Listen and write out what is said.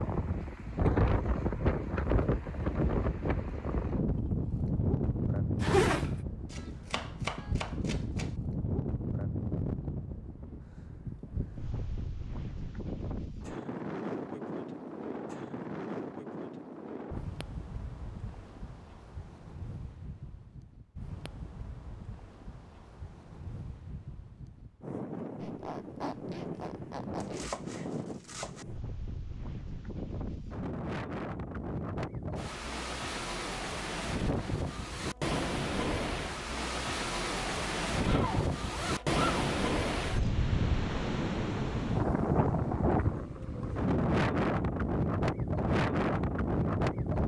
(no speech)